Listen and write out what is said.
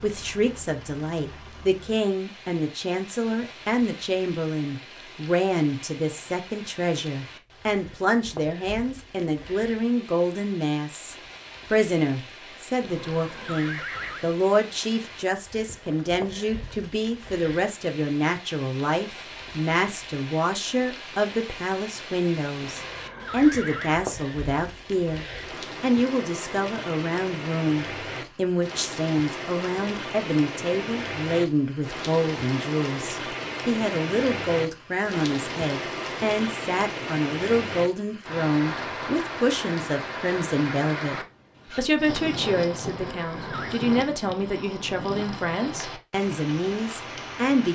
With shrieks of delight, the king and the chancellor and the chamberlain ran to this second treasure and plunged their hands in the glittering golden mass. "Prisoner," said the Dwarf King, "the Lord Chief Justice condemns you to be for the rest of your natural life master washer of the palace windows. Enter the castle without fear, and you will discover a round room in which stands a round ebony table laden with gold and jewels. He had a little gold crown on his head and sat on a little golden throne with cushions of crimson velvet." "Monsieur Bertuccio," said the Count, "did you never tell me that you had travelled in France?" And Zamise and